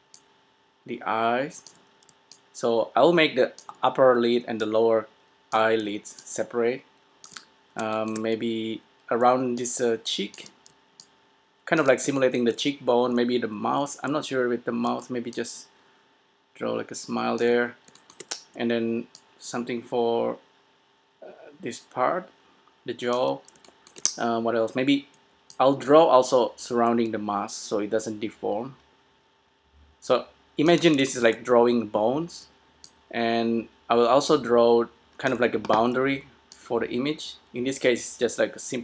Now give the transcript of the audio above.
the eyes. So I will make the upper lid and the lower eyelids separate. Maybe around this cheek, kind of like simulating the cheekbone, maybe the mouth. I'm not sure with the mouth, maybe just draw like a smile there, and then something for this part, the jaw. What else? Maybe I'll draw also surrounding the mask so it doesn't deform. So imagine this is like drawing bones, and I will also draw kind of like a boundary for the image. In this case, it's just like a simple